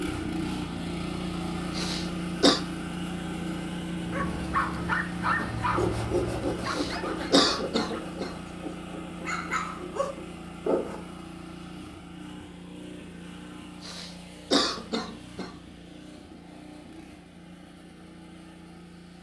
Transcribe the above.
(no speech)